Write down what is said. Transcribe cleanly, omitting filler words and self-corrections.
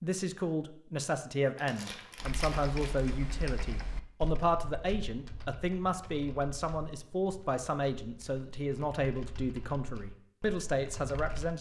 This is called necessity of end, and sometimes also utility. On the part of the agent, a thing must be when someone is forced by some agent so that he is not able to do the contrary. Fiddlestates has a representative